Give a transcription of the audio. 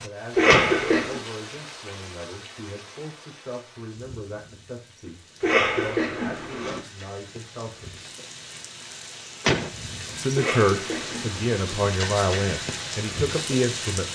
But as the virgin warning letters, she had forced herself to remember that necessity. As she recognized and felt it. In the church, again upon your violin, and he took up the instrument